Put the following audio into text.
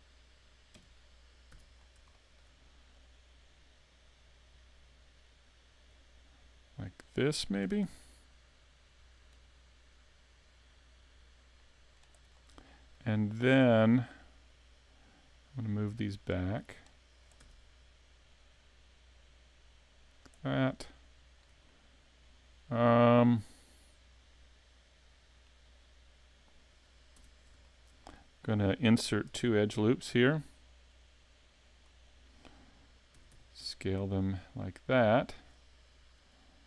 Like this, maybe? And then I'm going to move these back. That. Going to insert 2 edge loops here. Scale them like that.